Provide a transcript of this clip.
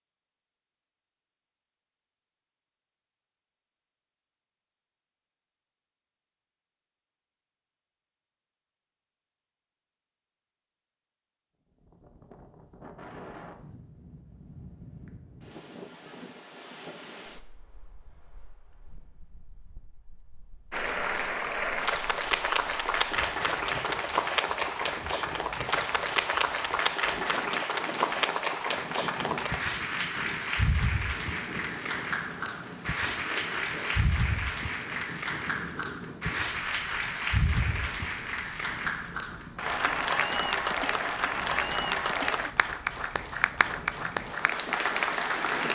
(no speech)